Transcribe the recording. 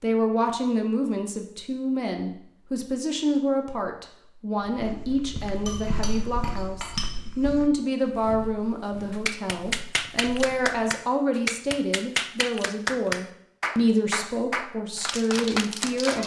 They were watching the movements of 2 men, whose positions were apart, one at each end of the heavy blockhouse, known to be the bar room of the hotel, and where, as already stated, there was a door. Neither spoke or stirred in fear of